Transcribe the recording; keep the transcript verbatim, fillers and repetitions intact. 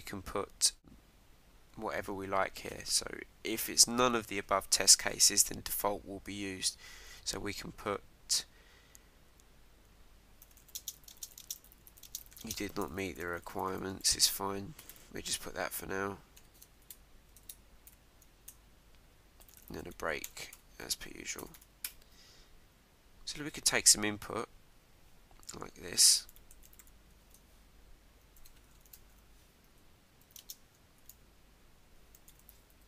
we can put whatever we like here. So if it's none of the above test cases, then default will be used. So we can put you did not meet the requirements, it's fine, we just put that for now, and then a break as per usual. So we could take some input like this,